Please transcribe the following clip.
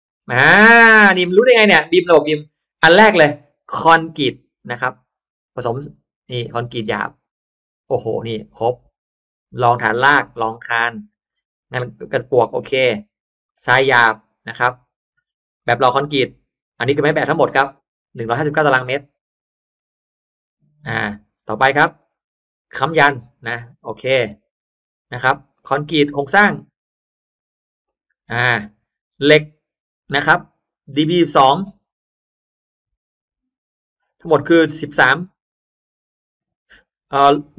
ดิมรู้ได้ไงเนี่ยบีมระบบบีมอันแรกเลยคอนกรีตนะครับผสมนี่คอนกรีตหยาบโอ้โหนี่ครบรองฐานรากรองคานงานกระปวกโอเคทรายหยาบนะครับแบบรอคอนกรีตอันนี้คือไม้แบบทั้งหมดครับ159ตารางเมตรต่อไปครับค้ำยันนะโอเคนะครับคอนกรีตโครงสร้างเหล็กนะครับ DB12 ทั้งหมดคือ13